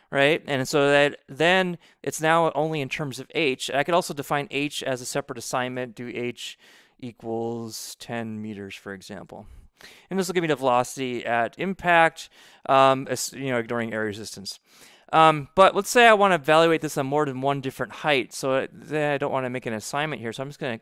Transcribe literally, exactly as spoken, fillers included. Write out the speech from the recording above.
right? And so that then it's now only in terms of h. I could also define h as a separate assignment, do h equals ten meters, for example. And this will give me the velocity at impact, um, you know, ignoring air resistance. Um, but let's say I want to evaluate this on more than one different height. So then I don't want to make an assignment here. So I'm just going to